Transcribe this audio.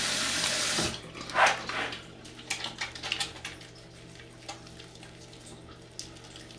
(no speech)